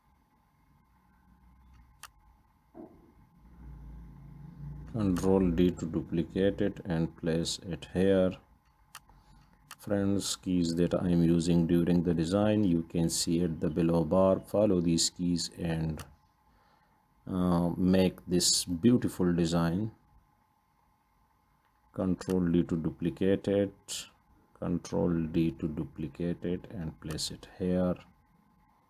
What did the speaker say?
Ctrl D to duplicate it and place it here. Friends, keys that I am using during the design, you can see at the below bar. Follow these keys and make this beautiful design. Ctrl D to duplicate it, Ctrl D to duplicate it and place it here.